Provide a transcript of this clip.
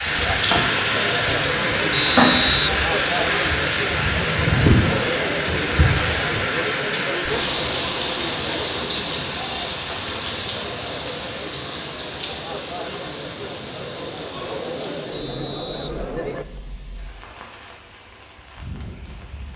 (no speech)